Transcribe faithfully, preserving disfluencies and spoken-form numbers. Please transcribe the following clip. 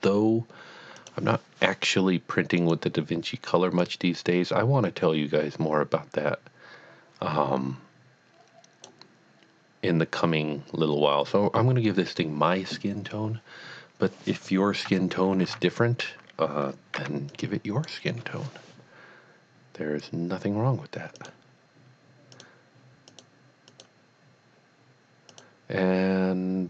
though I'm not actually printing with the DaVinci Color much these days, I want to tell you guys more about that um, in the coming little while. So I'm going to give this thing my skin tone, but if your skin tone is different, uh, then give it your skin tone. There's nothing wrong with that. And